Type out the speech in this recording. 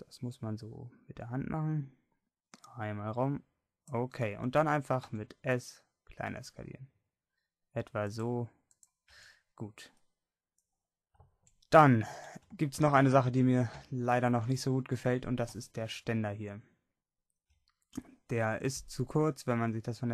Das muss man so mit der Hand machen. Einmal rum. Okay, und dann einfach mit S kleiner skalieren. Etwa so. Gut. Dann gibt es noch eine Sache, die mir leider noch nicht so gut gefällt, und das ist der Ständer hier. Der ist zu kurz, wenn man sich das von der